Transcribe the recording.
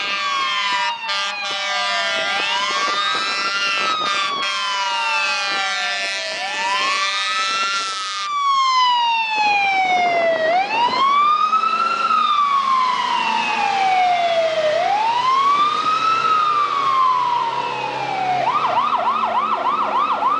(no speech)